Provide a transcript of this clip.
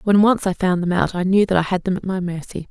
When once I found them out, I knew that I had them at my mercy.